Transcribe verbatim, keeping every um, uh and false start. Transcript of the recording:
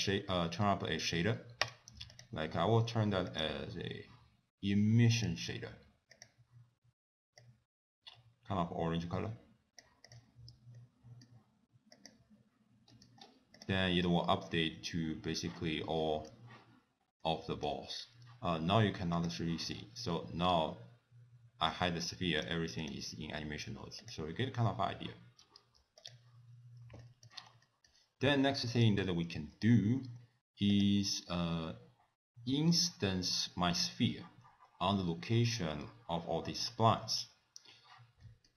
shade, uh, turn up a shader. Like I will turn that as a emission shader, kind of orange color. Then it will update to basically all of the balls. Uh, now you cannot really see. So now I hide the sphere, everything is in animation nodes. So you get kind of idea. Then next thing that we can do is uh, instance my sphere on the location of all these splines.